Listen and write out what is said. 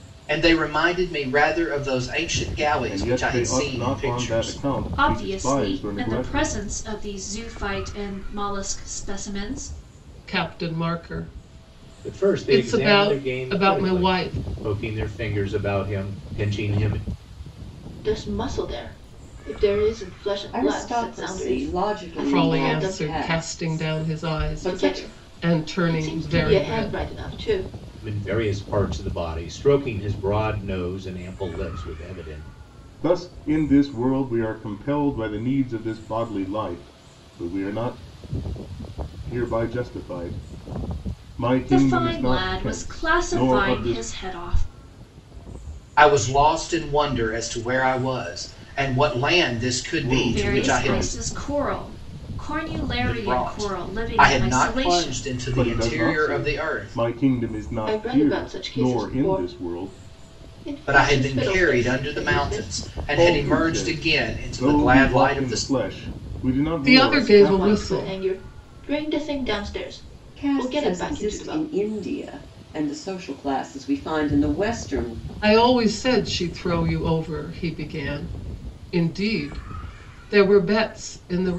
and they reminded me rather of those ancient galleys which I had seen in pictures. Obviously, in the presence of these zoophyte and mollusk specimens, Captain Marker. But first, they examined their game about my wife, poking their fingers about him, pinching him. There's muscle there. If there isn't flesh and blood, that sounds illogical. Frawley answered, casting down his eyes and turning very red. Right enough too. In various parts of the body, stroking his broad nose and ample lips with evident. Thus, in this world, we are compelled by the needs of this bodily life, but we are not hereby justified. The fine lad was classifying his head off. I was lost in wonder as to where I was, and what land this could be to which I had... Various places coral, cornularian coral, living in isolation. I had not plunged into the interior of the earth. My kingdom is not here, nor in this world. But I had been carried under the mountains, and had emerged again into the glad light of the flesh. The other gave a whistle. Bring the thing downstairs. We'll get it back into the boat. In India and the social classes we find in the Western. I always said she'd throw you over, he began. Indeed, there were bets in the